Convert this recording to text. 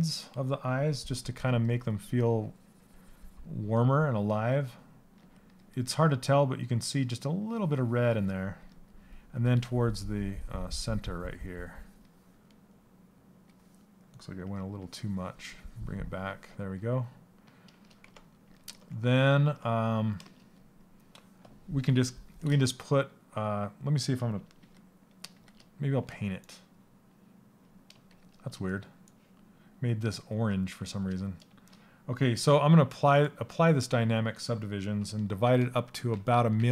of the eyes just to kind of make them feel warmer and alive. It's hard to tell, but you can see just a little bit of red in there. And then towards the center right here. Looks like I went a little too much. Bring it back. There we go. Then we can just put. Let me see if I'm gonna. Maybe I'll paint it. That's weird. Made this orange for some reason. Okay, so I'm gonna apply this dynamic subdivisions and divide it up to about 1 million.